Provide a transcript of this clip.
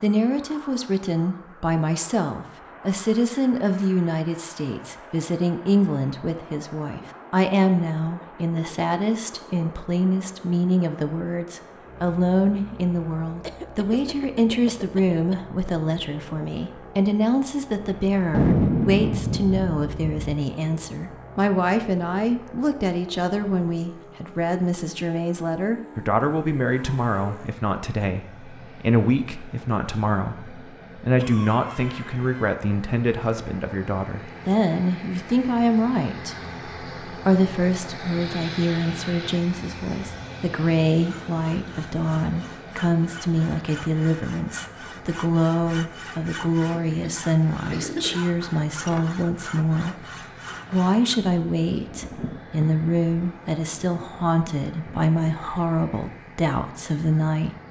The narrative was written by myself, a citizen of the United States visiting England with his wife. I am now, in the saddest and plainest meaning of the words, alone in the world. The waiter enters the room with a letter for me and announces that the bearer waits to know if there is any answer. My wife and I looked at each other when we had read Mrs. Germain's letter. Your daughter will be married tomorrow, if not today. In a week, if not tomorrow. And I do not think you can regret the intended husband of your daughter. Then you think I am right, are the first words I hear in Sir James's voice. The gray light of dawn comes to me like a deliverance. The glow of the glorious sunrise cheers my soul once more. Why should I wait in the room that is still haunted by my horrible doubts of the night?